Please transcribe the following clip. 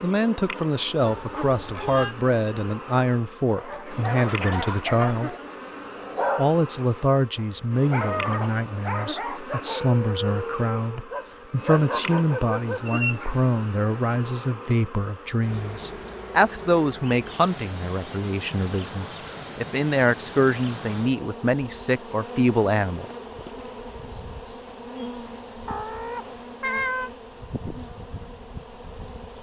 The man took from the shelf a crust of hard bread and an iron fork, and handed them to the child. All its lethargies mingled in nightmares, its slumbers are a crowd, and from its human bodies lying prone there arises a vapor of dreams. Ask those who make hunting their recreation or business, if in their excursions they meet with many sick or feeble animals.